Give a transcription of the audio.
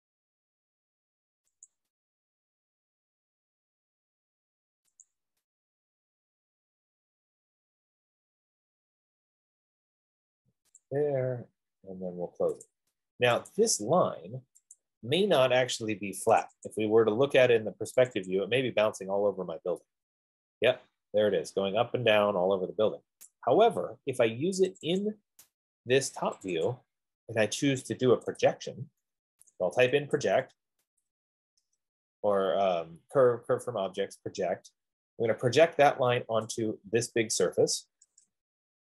There, and then we'll close it. Now, this line may not actually be flat. If we were to look at it in the perspective view, it may be bouncing all over my building. Yep, there it is, going up and down all over the building. However, if I use it in this top view and I choose to do a projection, so I'll type in project or curve from objects, project. I'm going to project that line onto this big surface.